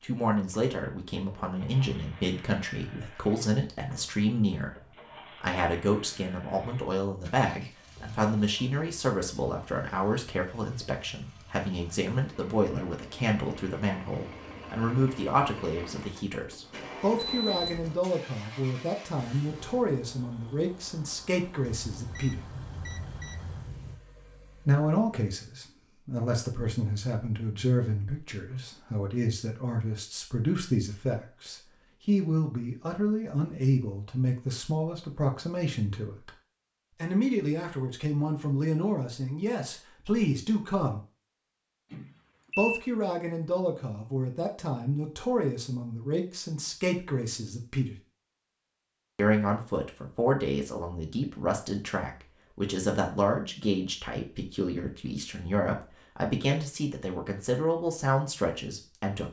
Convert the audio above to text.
2 mornings later, we came upon an engine in mid-country, with coals in it and a stream near. I had a goat skin of almond oil in the bag, and found the machinery serviceable after an hour's careful inspection, having examined the boiler with a candle through the manhole, and removed the autoclaves of the heaters. Both Kuragin and Dolokhov were at that time notorious among the rakes and scapegraces at Peter. Now, in all cases, unless the person has happened to observe in pictures how it is that artists produce these effects, he will be utterly unable to make the smallest approximation to it. And immediately afterwards came one from Leonora saying, "Yes, please do come." Both Kuragin and Dolokhov were at that time notorious among the rakes and scapegraces of Peter. Steering on foot for 4 days along the deep rusted track, which is of that large gauge type peculiar to Eastern Europe, I began to see that there were considerable sound stretches, and took